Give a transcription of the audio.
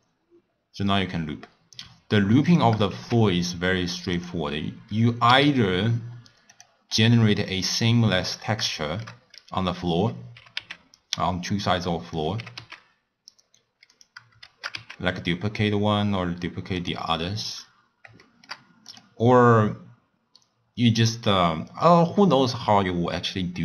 So now you can loop. The looping of the for is very straightforward. You either generate a seamless texture on the floor, on two sides of the floor, like duplicate one or duplicate the others, or you just who knows how you will actually do